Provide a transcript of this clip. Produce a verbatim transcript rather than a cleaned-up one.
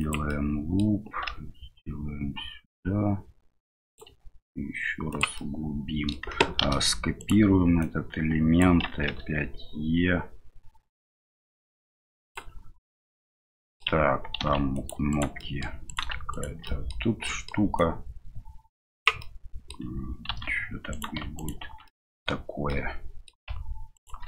Делаем луп, сделаем сюда, еще раз углубим, а, скопируем этот элемент и опять Е. Так, там у кнопки какая-то тут штука, что-то будет такое.